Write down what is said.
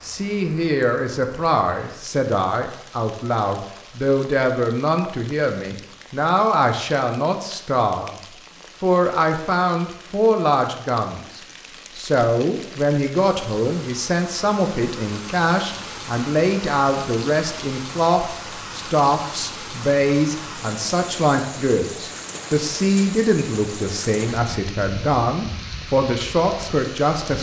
"See, here is a flower," said I, out loud, though there were none to hear me. "Now I shall not starve, for I found 4 large guns." So when he got home he sent some of it in cash, and laid out the rest in cloth, stuffs, baize, and such like goods. The sea didn't look the same as it had done, for the shops were just as